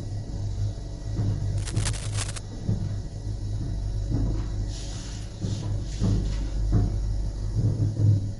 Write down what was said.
(no speech)